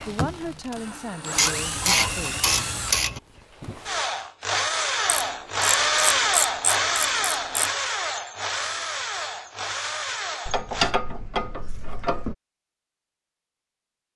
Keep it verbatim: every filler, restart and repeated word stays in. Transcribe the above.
The one hotel in Sandersville is full.